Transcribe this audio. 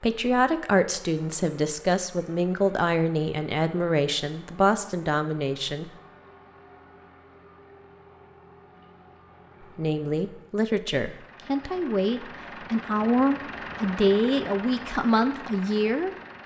Patriotic art students have discussed with mingled irony and admiration the Boston domination, namely literature. Can't I wait an hour, a day, a week, a month, a year?